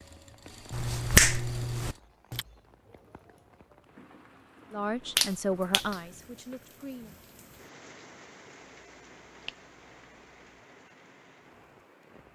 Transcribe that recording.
Large, and so were her eyes, which looked green.